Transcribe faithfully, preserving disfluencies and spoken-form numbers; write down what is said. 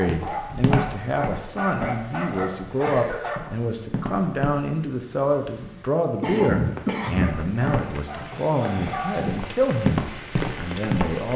and was to have a son, and he was to grow up and was to come down into the cellar to draw the beer, and the mallet was to fall on his head and kill him. And then they all